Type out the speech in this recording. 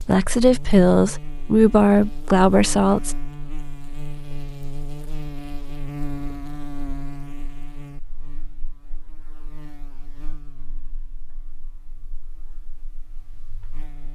laxative pills, rhubarb, Glauber salts.